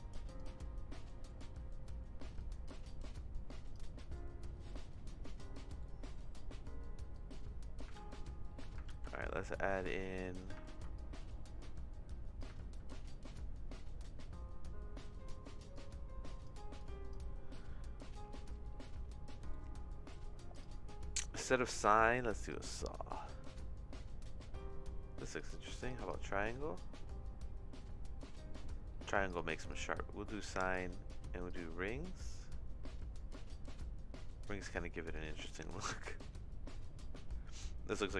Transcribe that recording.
Alright, let's add in instead of sign, let's do a saw. This looks interesting. How about triangle? Triangle makes them sharp. We'll do sign and we'll do rings. Rings kind of give it an interesting look. This looks like